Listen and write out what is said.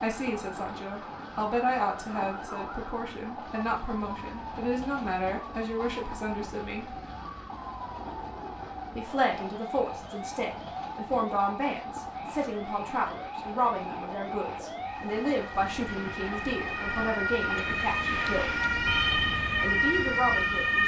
"I see," said Sancho; "albeit I ought to have said proportion, and not promotion; but it is no matter, as your worship has understood me." They fled into the forests instead, and formed armed bands, setting upon travellers and robbing them of their goods, and they lived by shooting the king's deer with whatever game they could catch and kill. And the deeds of Robin Hood were